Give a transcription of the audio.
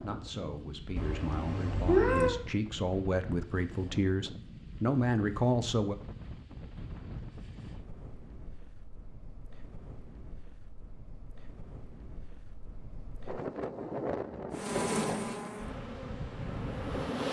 Not so was Peter's mild reply, his cheeks all wet with grateful tears. No man recalls so well.